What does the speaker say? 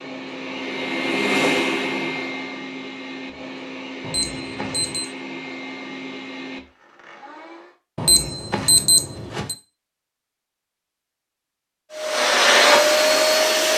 (no speech)